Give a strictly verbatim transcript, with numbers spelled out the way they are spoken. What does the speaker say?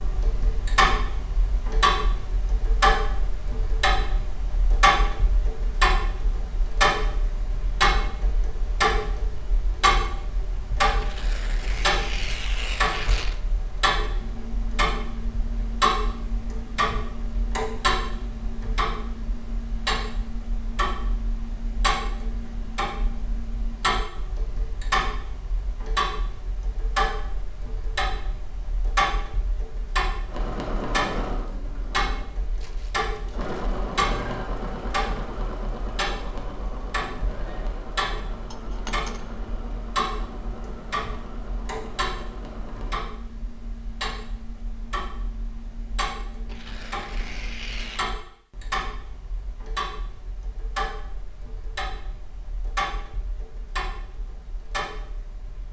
(no speech)